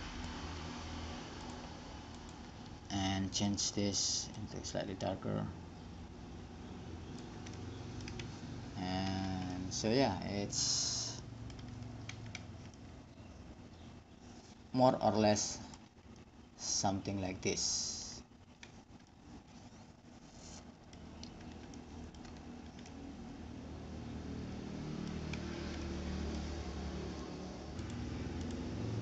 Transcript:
and change this into slightly darker. And so yeah, it's more or less something like this.